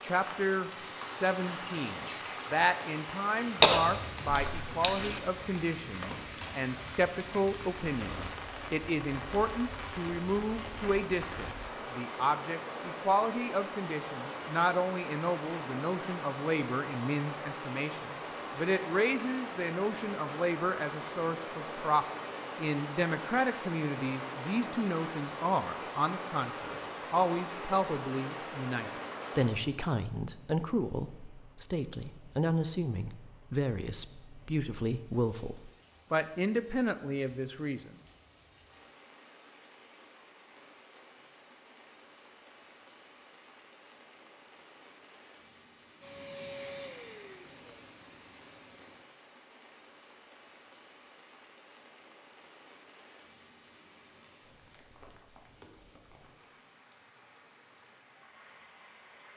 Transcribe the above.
Chapter 17. That in times marked by equality of conditions and skeptical opinion, it is important to remove to a distance the object. Equality of conditions not only ennobles the notion of labor in men's estimation, but it raises the notion of labor as a source of profit. In democratic communities, these two notions are, on the contrary, always palpably united. Then is she kind and cruel, stately and unassuming, various, beautifully willful. But independently of this reason,